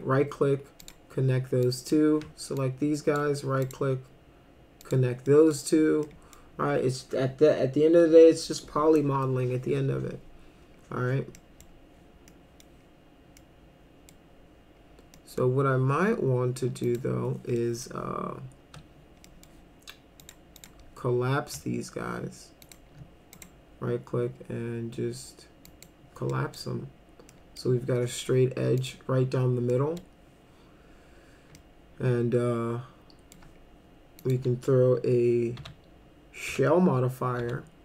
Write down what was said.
right click, connect those two. Select these guys, right click, connect those two. All right, it's at the end of the day, it's just poly modeling at the end of it. All right. So what I might want to do though is collapse these guys. Right click and just collapse them. So we've got a straight edge right down the middle. And we can throw a shell modifier